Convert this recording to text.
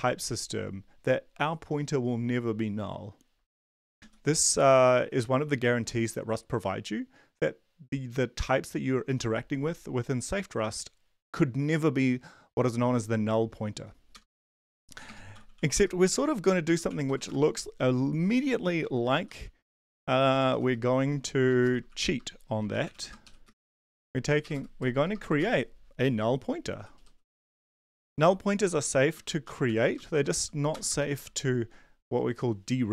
type system that our pointer will never be null. This is one of the guarantees that Rust provides you, that the types that you're interacting with within Safed Rust could never be what is known as the null pointer. Except we're sort of going to do something which looks immediately like we're going to cheat on that. We're going to create a null pointer. Null pointers are safe to create. They're just not safe to what we call dereg.